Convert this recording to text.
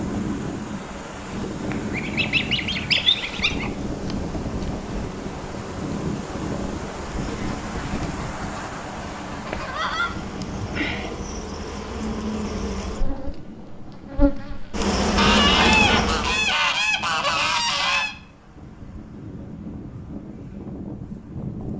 (no speech)